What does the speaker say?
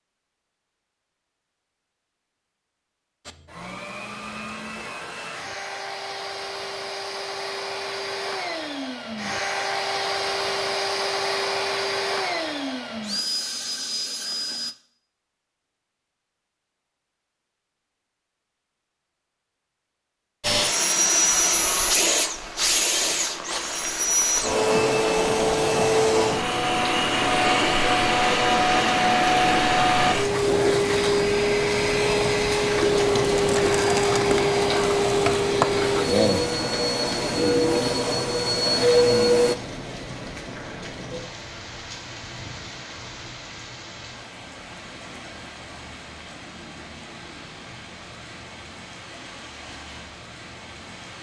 (no speech)